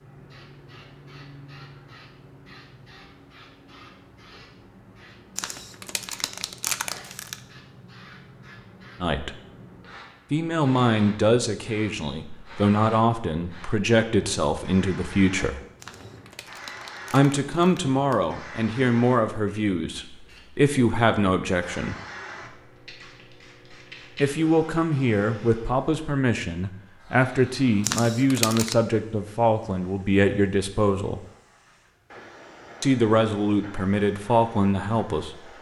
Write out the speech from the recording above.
Night. Female mind does occasionally, though not often, project itself into the future. I'm to come tomorrow and hear more of her views, if you have no objection. If you will come here, with Papa's permission, after tea, my views on the subject of Falkland will be at your disposal. See the resolute permitted Falkland the helpless,